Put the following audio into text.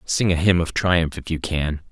Sing a hymn of triumph if you can.